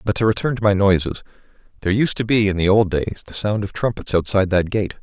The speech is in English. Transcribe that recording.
But to return to my noises, there used to be in the old days the sound of trumpets outside that gate.